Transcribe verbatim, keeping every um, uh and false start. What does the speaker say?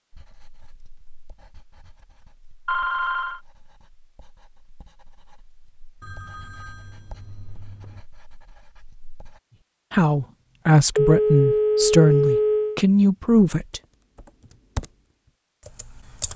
How? Asked Breton sternly. Can you prove it?